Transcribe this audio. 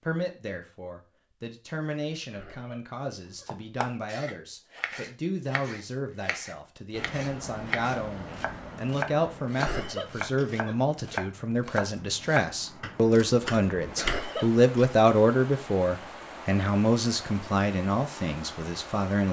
Permit, therefore, the determination of common causes to be done by others, but do thou reserve thyself to the attendance on God only, and look out for methods of preserving the multitude from their present distress. Rulers of hundreds, who lived without order before, and how Moses complied in all things with his father-in-law